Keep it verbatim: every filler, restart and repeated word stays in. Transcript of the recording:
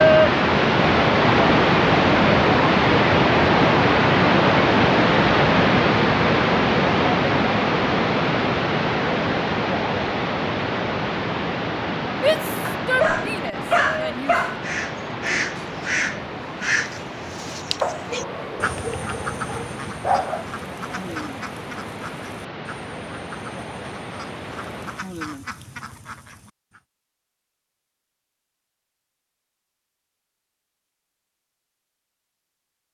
(no speech)